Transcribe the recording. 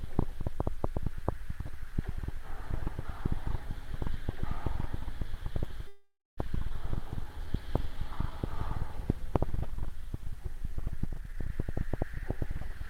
(no speech)